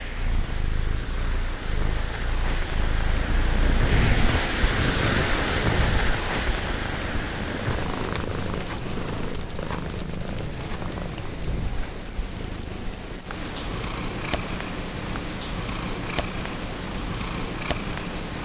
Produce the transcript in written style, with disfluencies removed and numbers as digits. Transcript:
(no speech)